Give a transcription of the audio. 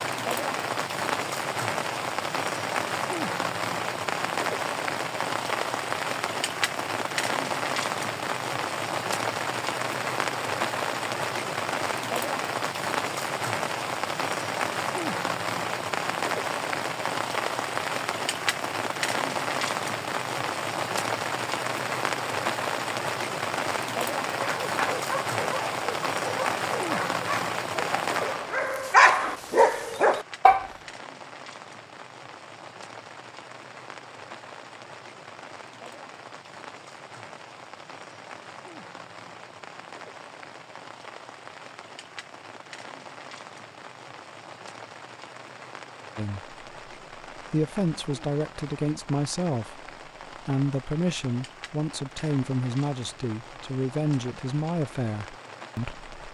The offence was directed against myself, and the permission once obtained from His Majesty to revenge it is my affair.